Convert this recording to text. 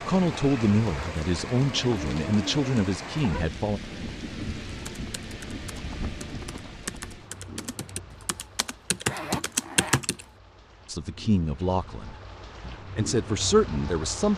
Connell told the miller that his own children and the children of his king had fallen. Of the king of Lochlin, and said for certain there was some